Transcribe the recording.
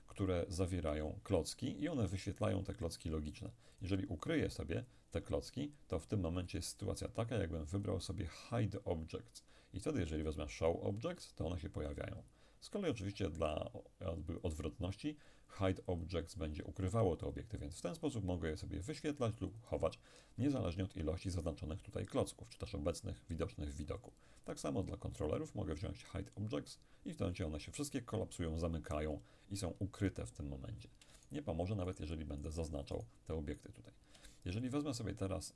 które zawierają klocki i one wyświetlają te klocki logiczne. Jeżeli ukryję sobie te klocki, to w tym momencie jest sytuacja taka, jakbym wybrał sobie Hide Objects. I wtedy, jeżeli wezmę Show Objects, to one się pojawiają. Z kolei oczywiście dla odwrotności Hide Objects będzie ukrywało te obiekty, więc w ten sposób mogę je sobie wyświetlać lub chować, niezależnie od ilości zaznaczonych tutaj klocków, czy też obecnych, widocznych w widoku. Tak samo dla kontrolerów mogę wziąć Hide Objects i w tym momencie one się wszystkie kolapsują, zamykają i są ukryte w tym momencie. Nie pomoże nawet, jeżeli będę zaznaczał te obiekty tutaj. Jeżeli wezmę sobie teraz